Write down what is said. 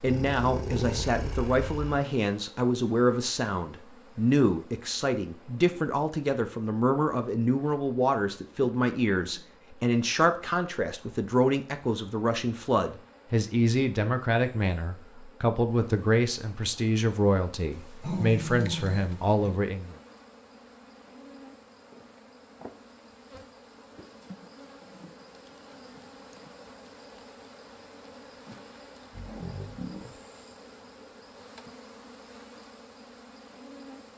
And now, as I sat with the rifle in my hands, I was aware of a sound, new, exciting, different altogether from the murmur of innumerable waters that filled my ears, and in sharp contrast with the droning echoes of the rushing flood. His easy, democratic manner, coupled with the grace and prestige of royalty, made friends for him all over England.